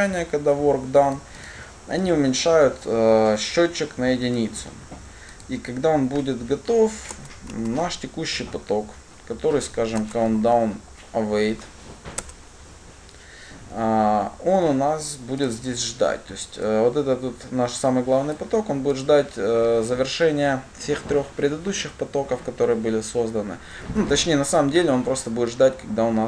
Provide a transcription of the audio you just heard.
когда work done, они уменьшают счетчик на единицу. И когда он будет готов, наш текущий поток, который, скажем, countdown await, он у нас будет здесь ждать. То есть вот этот вот наш самый главный поток, он будет ждать завершения всех 3 предыдущих потоков, которые были созданы. Ну, точнее, на самом деле он просто будет ждать, когда у нас